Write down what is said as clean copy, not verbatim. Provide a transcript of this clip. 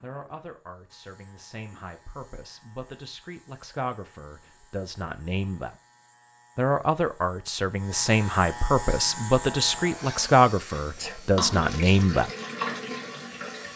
There are other arts serving the same high purpose, but the discrete lexicographer does not name them. There are other arts serving the same high purpose, but the discrete lexicographer does not name them.